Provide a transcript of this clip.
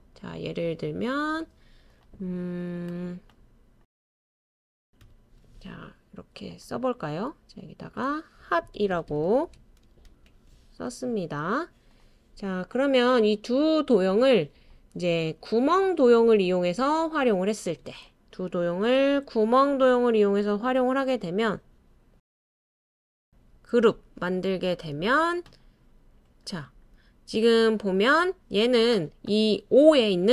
자, 예를 들면 자, 이렇게 써볼까요? 자, 여기다가 hot이라고 썼습니다. 자, 그러면 이 두 도형을 이제 구멍 도형을 이용해서 활용을 했을 때, 두 도형을 구멍 도형을 이용해서 활용을 하게 되면, 그룹 만들게 되면, 자, 지금 보면 얘는 이 O에 있는